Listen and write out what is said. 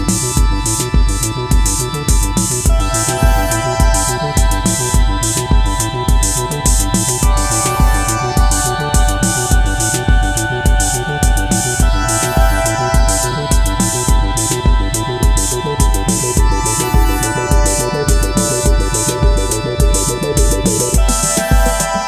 (no speech)